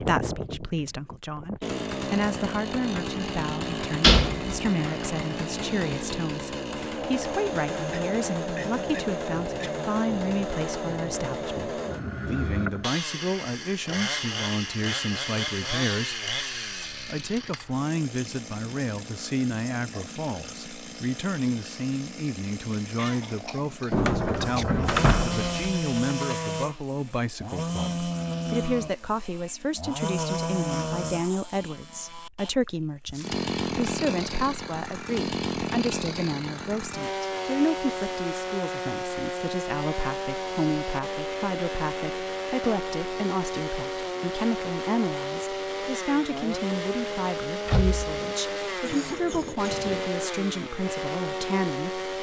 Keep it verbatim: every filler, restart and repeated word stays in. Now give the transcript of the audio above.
That speech pleased Uncle John, and as the hardware merchant bowed and turned away, Mister Merrick said in his cheeriest tones, "He's quite right, my dears, and we're lucky to have found such a fine, roomy place for our establishment." Leaving the bicycle at Isham's to volunteer some slight repairs, I take a flying visit by rail to see Niagara Falls, returning the same evening to enjoy the proffered hospitality of a genial member of the Buffalo Bicycle Club. It appears that coffee was first introduced into England by Daniel Edwards, a Turkey merchant, whose servant Pasqua agreed, understood the manner of roasting it. There are no conflicting schools of medicine, such as allopathic, homeopathic, hydropathic, eclectic, and osteopathic, and chemically analyzed, it is found to contain woody fiber, mucilage, a considerable quantity of the astringent principle, or tannin,